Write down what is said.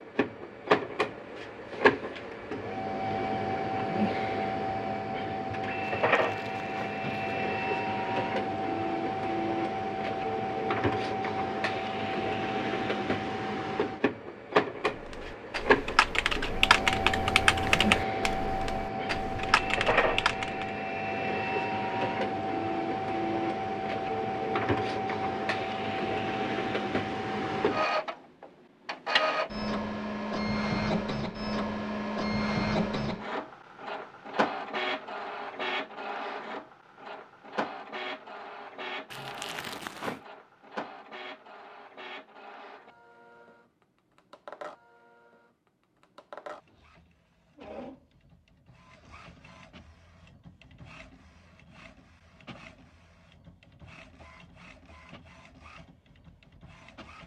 (no speech)